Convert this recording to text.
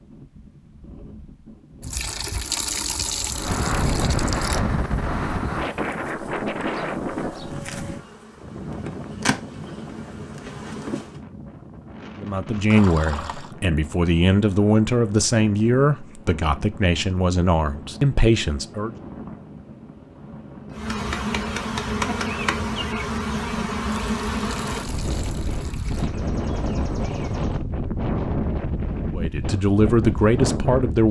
The month of January, and before the end of the winter of the same year, the Gothic nation was in arms. Impatience urged. To deliver the greatest part of their